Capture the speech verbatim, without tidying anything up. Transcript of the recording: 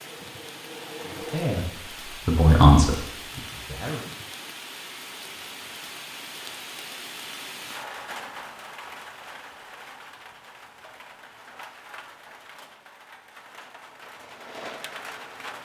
There, the boy answered. Very.